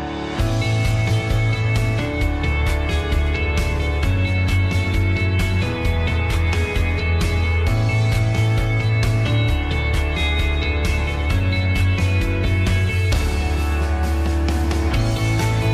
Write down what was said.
(no speech)